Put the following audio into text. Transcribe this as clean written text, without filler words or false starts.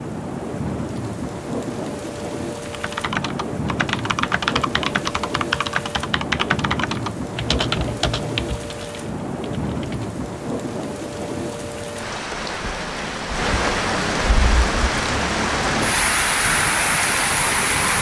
(no speech)